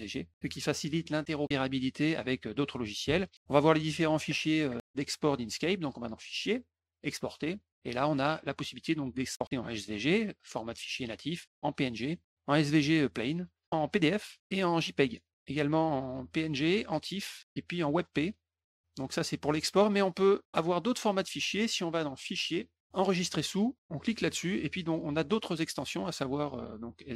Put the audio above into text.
protéger, ce qui facilite l'interopérabilité avec d'autres logiciels. On va voir les différents fichiers d'export d'Inkscape, donc on va dans Fichier, Exporter, et là on a la possibilité donc d'exporter en SVG, format de fichier natif, en PNG, en SVG plain, en PDF et en JPEG, également en PNG, en TIFF et puis en WebP. Donc ça c'est pour l'export, mais on peut avoir d'autres formats de fichiers. Si on va dans Fichier, Enregistrer sous, on clique là-dessus et puis donc on a d'autres extensions, à savoir donc